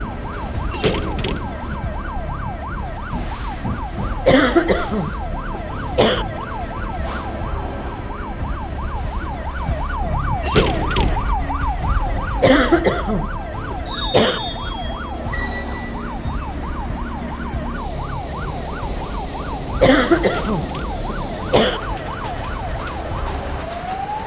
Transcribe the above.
(no speech)